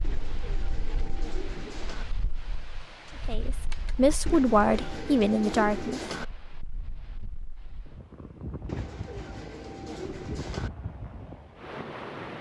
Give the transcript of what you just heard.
Haze. Miss Woodward, even in the darkness.